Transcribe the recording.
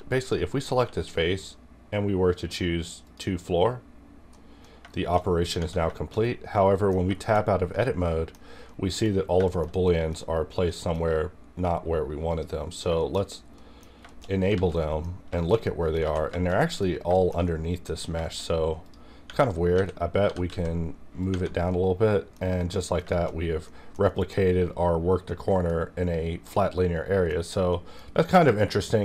basically if we select his face and we were to choose to floor, the operation is now complete. However, when we tap out of edit mode, we see that all of our booleans are placed somewhere not where we wanted them. So let's enable them and look at where they are, and they're actually all underneath this mesh, so kind of weird. I bet we can move it down a little bit, and just like that we have replicated our work to corner in a flat linear area. So that's kind of interesting.